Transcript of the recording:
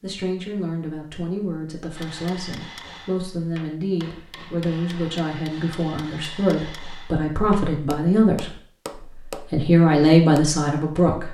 The stranger learned about 20 words at the first lesson. Most of them, indeed, were those which I had before understood, but I profited by the others. And here I lay by the side of a brook,